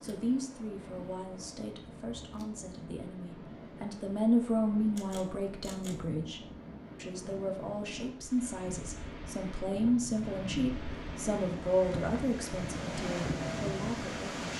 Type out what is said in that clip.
So these three for a while stayed the first onset of the enemy, and the men of Rome meanwhile break down the bridge. They were of all shapes and sizes, some plain, simple and cheap, some of gold or other expensive material, for lack of